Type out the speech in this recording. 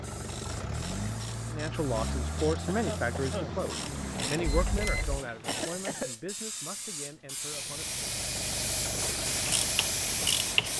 Financial losses force many factories to close. Many workmen are thrown out of employment, and business must again enter upon a